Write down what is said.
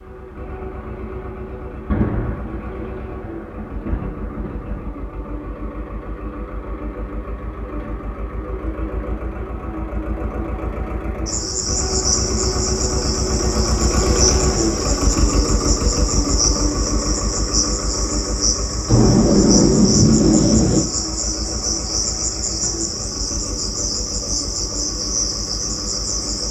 (no speech)